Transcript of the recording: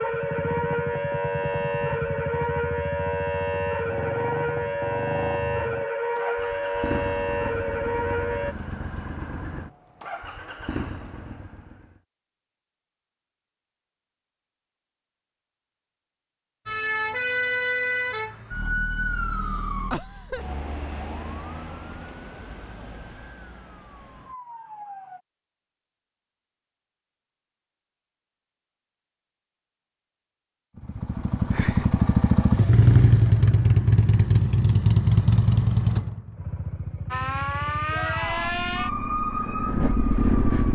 (no speech)